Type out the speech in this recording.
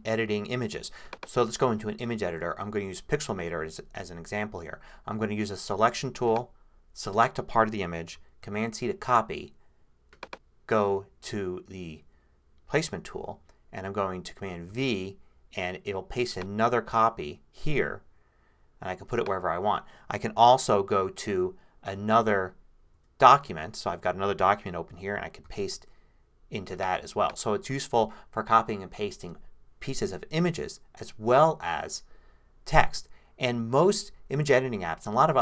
editing images. So let's go into an image editor. I'm going to use Pixelmator as an example here. I'm going to use a selection tool, select a part of the image, Command C to copy, go to the placement tool, and I'm going to Command V and it will paste another copy here and I can put it wherever I want. I can also go to another document. So I've got another document open here and I can paste into that as well. So it's useful for copying and pasting pieces of images as well as text. And most image editing apps and a lot of